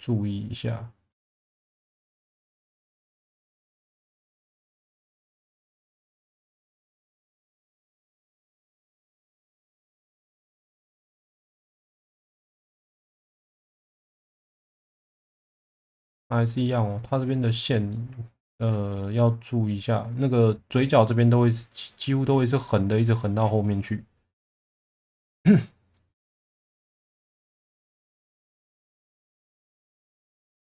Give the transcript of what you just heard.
注意一下。还是一样哦，它这边的线，要注意一下，那个嘴角这边都会几乎都会是横的，一直横到后面去。